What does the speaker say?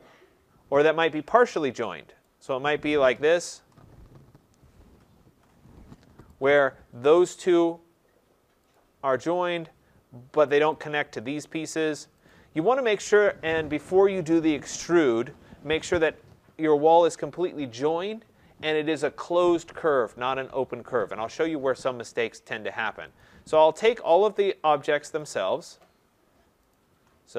or that might be partially joined. So it might be like this, where those two are joined, but they don't connect to these pieces. You want to make sure, and before you do the extrude, make sure that your wall is completely joined and it is a closed curve, not an open curve. And I'll show you where some mistakes tend to happen. So I'll take all of the objects themselves.